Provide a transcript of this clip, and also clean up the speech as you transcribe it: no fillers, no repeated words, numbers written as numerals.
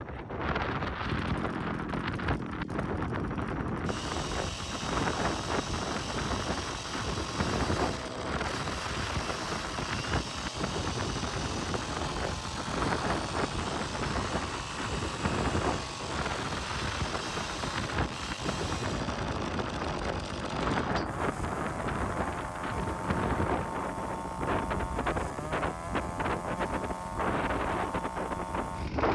(no speech)